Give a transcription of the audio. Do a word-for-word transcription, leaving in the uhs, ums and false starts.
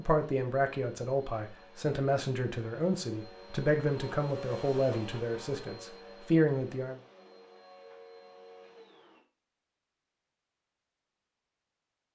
part the Ambraciots at Ulpi sent a messenger to their own city to beg them to come with their whole levy to their assistance, fearing that the army